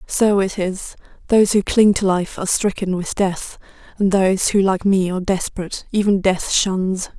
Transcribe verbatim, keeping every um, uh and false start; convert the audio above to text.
So it is, those who cling to life are stricken with death, and those who, like me, are desperate, even death shuns.